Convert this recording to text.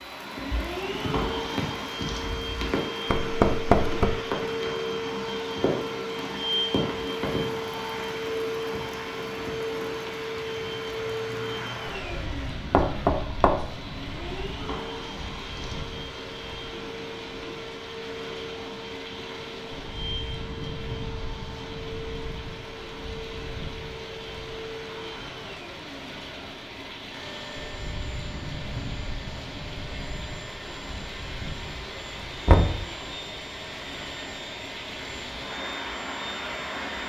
(no speech)